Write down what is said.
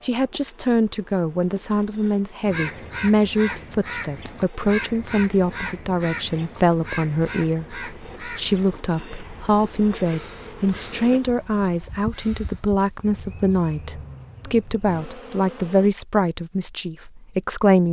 She had just turned to go when the sound of a man's heavy, measured footsteps approaching from the opposite direction fell upon her ear. She looked up, half in dread, and strained her eyes out into the blackness of the night. Skipped about like the very sprite of mischief, exclaiming